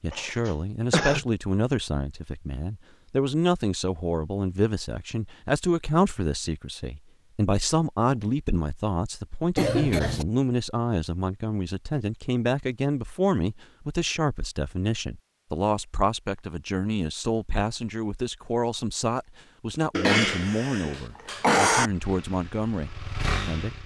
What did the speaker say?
Yet surely, and especially to another scientific man, there was nothing so horrible in vivisection as to account for this secrecy, and by some odd leap in my thoughts, the pointed ears and luminous eyes of Montgomery's attendant came back again before me with the sharpest definition. The lost prospect of a journey as sole passenger with this quarrelsome sot was not one to mourn over. I turned towards Montgomery. "Benedict,"